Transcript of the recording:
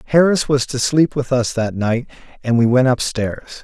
Harris was to sleep with us that night, and we went upstairs.